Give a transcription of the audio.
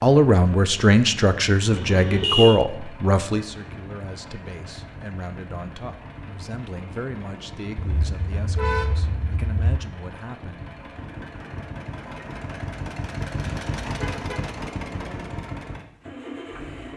All around were strange structures of jagged coral, roughly circular as to base and rounded on top, resembling very much the igloos of the Eskimos. You can imagine what happened.